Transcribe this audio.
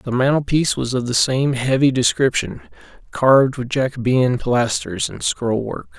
The mantelpiece was of the same heavy description, carved with Jacobean pilasters and scrollwork.